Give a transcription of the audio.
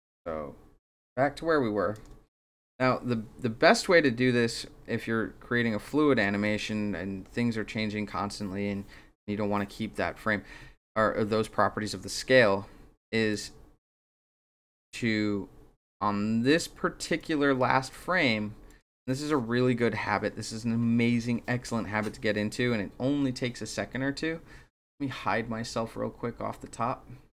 So back to where we were. Now, the best way to do this, if you're creating a fluid animation and things are changing constantly and you don't want to keep that frame or those properties of the scale, is to, on this particular last frame, this is a really good habit. This is an amazing, excellent habit to get into, and it only takes a second or two. Let me hide myself real quick off the top.